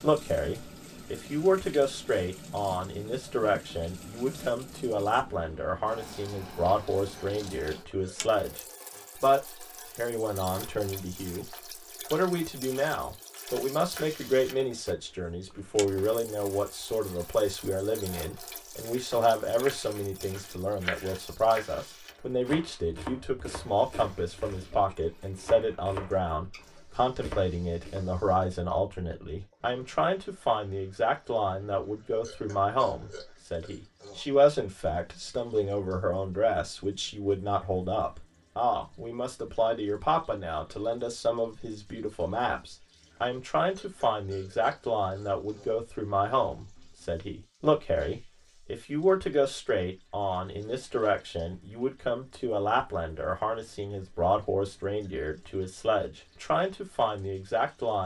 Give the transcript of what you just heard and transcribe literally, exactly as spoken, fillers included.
Look, Harry, if you were to go straight on in this direction, you would come to a Laplander harnessing his broad-horsed reindeer to his sledge. But, Harry went on, turning to Hugh, what are we to do now? But we must make a great many such journeys before we really know what sort of a place we are living in, and we shall have ever so many things to learn that will surprise us. When they reached it, Hugh took a small compass from his pocket and set it on the ground, contemplating it and the horizon alternately. I am trying to find the exact line that would go through my home, said he. She was, in fact, stumbling over her own dress, which she would not hold up. Ah, we must apply to your papa now to lend us some of his beautiful maps. I am trying to find the exact line that would go through my home, said he. Look, Harry, if you were to go straight on in this direction, you would come to a Laplander harnessing his broad-horsed reindeer to his sledge, trying to find the exact line